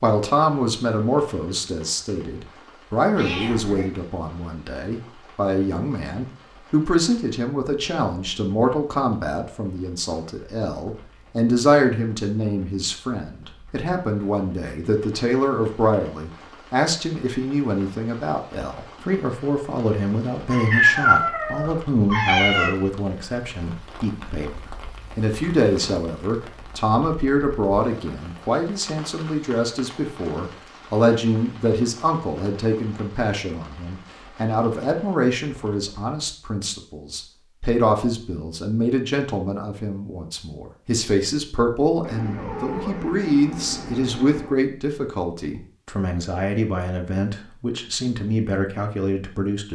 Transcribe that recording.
While Tom was metamorphosed, as stated, Riley was waited upon one day by a young man who presented him with a challenge to mortal combat from the insulted Elle and desired him to name his friend. It happened one day that the tailor of Brierley asked him if he knew anything about Elle. 3 or 4 followed him without paying a shot, all of whom, however, with one exception, heaped paper. In a few days, however, Tom appeared abroad again, quite as handsomely dressed as before, alleging that his uncle had taken compassion on him, and out of admiration for his honest principles, paid off his bills and made a gentleman of him once more. His face is purple, and though he breathes, it is with great difficulty. From anxiety by an event which seemed to me better calculated to produce